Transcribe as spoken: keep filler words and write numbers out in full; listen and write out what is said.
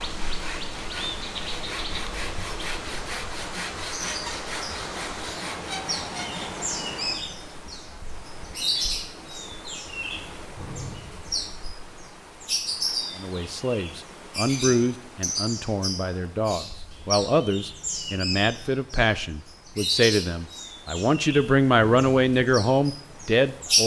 Runaway slaves, unbruised and untorn by their dogs, while others, in a mad fit of passion, would say to them, "I want you to bring my runaway nigger home, dead or